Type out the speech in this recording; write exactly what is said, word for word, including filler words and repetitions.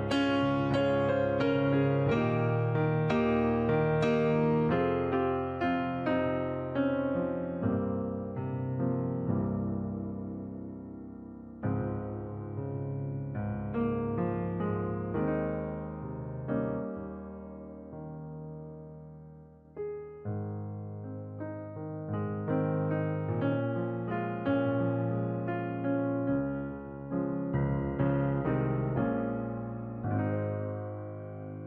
(no speech)